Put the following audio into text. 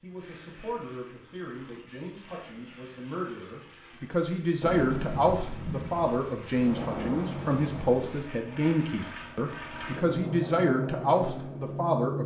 He was a supporter of the theory that James Hutchings was the murderer because he desired to oust the father of James Hutchings from his post as head gamekeeper.